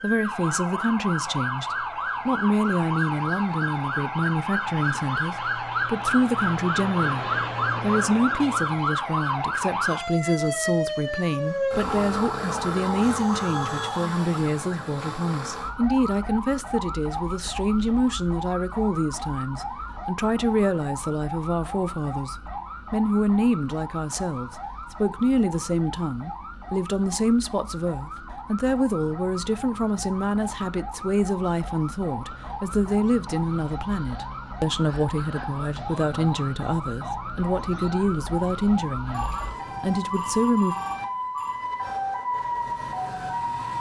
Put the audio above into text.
The very face of the country has changed. Not merely, I mean, in London and the great manufacturing centres, but through the country generally. There is no piece of English ground, except such places as Salisbury Plain, but bears witness to the amazing change which 400 years has brought upon us. Indeed, I confess that it is with a strange emotion that I recall these times, and try to realise the life of our forefathers, men who were named like ourselves, spoke nearly the same tongue, lived on the same spots of earth, and therewithal were as different from us in manners, habits, ways of life and thought, as though they lived in another planet. Possession of what he had acquired without injury to others, and what he could use without injuring them, and it would so remove